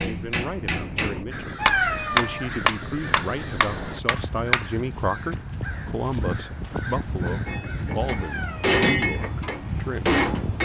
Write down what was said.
had been right about Jerry Mitchell. Was he to be proved right about the self-styled Jimmy Crocker? Columbus, Buffalo, Albany, New York, Trenton.